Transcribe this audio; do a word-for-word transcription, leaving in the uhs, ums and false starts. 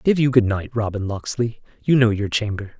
If you good night, Robin Locksley, you know your chamber.